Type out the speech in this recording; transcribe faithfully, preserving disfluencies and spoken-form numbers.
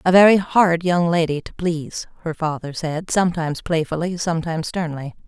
A very hard young lady to please, her father said, sometimes playfully, sometimes sternly.